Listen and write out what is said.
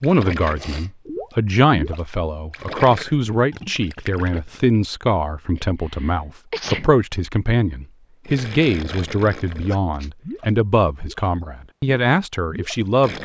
One of the guardsmen, a giant of a fellow, across whose right cheek there ran a thin scar from temple to mouth, approached his companion. His gaze was directed beyond and above his comrade. He had asked her if she loved